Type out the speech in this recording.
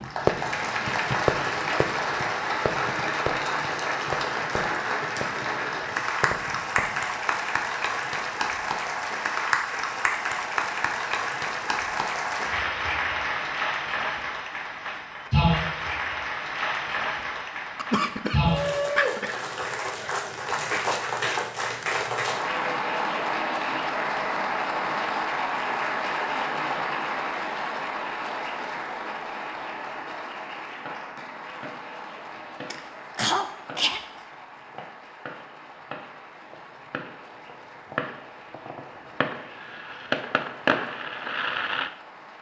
(no speech)